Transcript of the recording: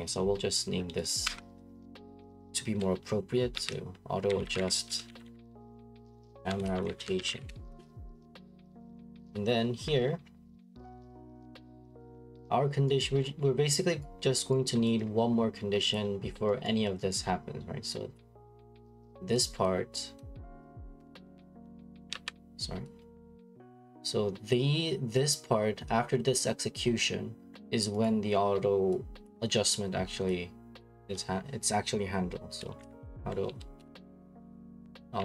So we'll just name this to be more appropriate to auto adjust camera rotation. And then here, our condition, we're basically just going to need one more condition before any of this happens, right? So this part, so this part after this execution is when the auto adjustment actually it's actually handled. So auto